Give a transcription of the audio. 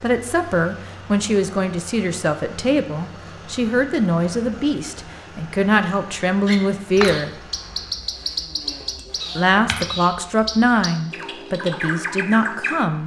But at supper, when she was going to seat herself at table, she heard the noise of the beast and could not help trembling with fear. Last the clock struck 9, but the beast did not come.